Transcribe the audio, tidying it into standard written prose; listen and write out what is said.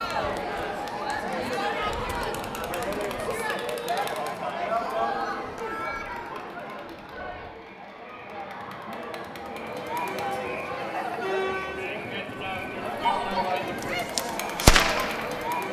(no speech)